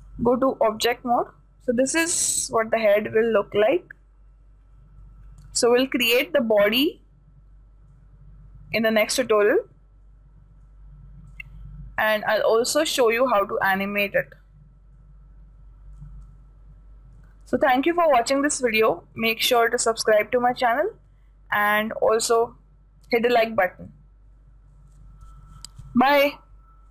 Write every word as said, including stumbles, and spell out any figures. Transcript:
go to object mode. So this is what the head will look like. So we'll create the body in the next tutorial, and I'll also show you how to animate it. So thank you for watching this video. Make sure to subscribe to my channel and also hit the like button. Bye.